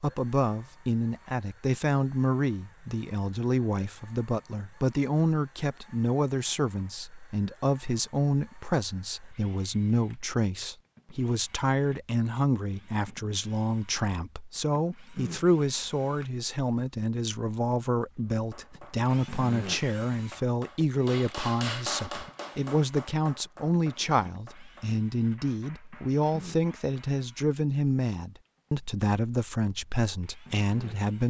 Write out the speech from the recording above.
Up above, in an attic, they found Marie, the elderly wife of the butler. But the owner kept no other servants, and of his own presence there was no trace. He was tired and hungry after his long tramp, so he threw his sword, his helmet, and his revolver belt down upon a chair and fell eagerly upon his supper. It was the Count's only child, and indeed we all think that it has driven him mad, to that of the French peasant, and it had been